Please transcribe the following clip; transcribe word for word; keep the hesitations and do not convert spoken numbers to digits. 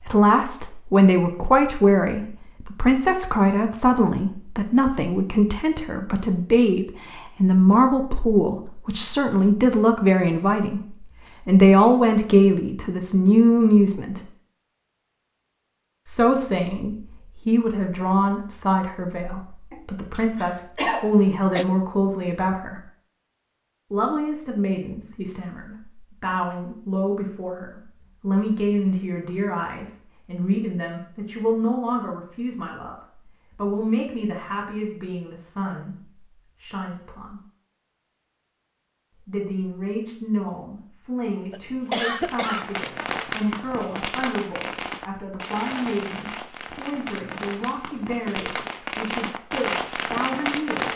At last, when they were quite weary, the princess cried out suddenly that nothing would content her but to bathe in the marble pool, which certainly did look very inviting, and they all went gaily to this new amusement. So saying, he would have drawn aside her veil, but the princess only held it more closely about her. "Loveliest of maidens," he stammered, bowing low before her, "let me gaze into your dear eyes, and read in them that you will no longer refuse my love, but will make me the happiest being the sun shines upon." Did the enraged gnome fling two great stones together and hurl a thunderbolt after the flying maiden, splintering the rocky barrier which had stood a thousand years?